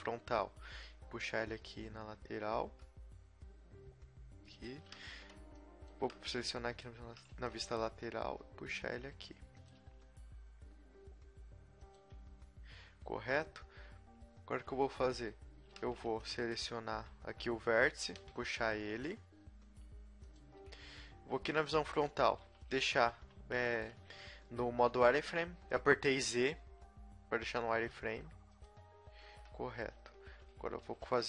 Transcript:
frontal, puxar ele aqui na lateral, aqui. Vou selecionar aqui na vista lateral e puxar ele aqui. Correto? Agora o que eu vou fazer? Eu vou selecionar aqui o vértice, puxar ele. Vou aqui na visão frontal, deixar no modo wireframe. Apertei Z para deixar no wireframe. Correto. Agora eu vou fazer